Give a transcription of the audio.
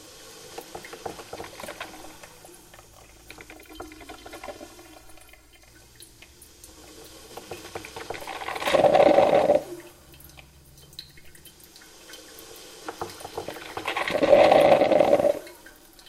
(no speech)